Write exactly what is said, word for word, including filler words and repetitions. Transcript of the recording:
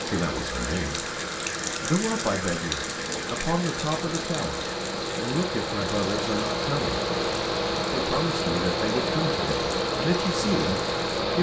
for that was her name. Go up, I beg you, upon the top of the tower, and look if my brothers are not coming. They promised me that they would come to me, and if you see them,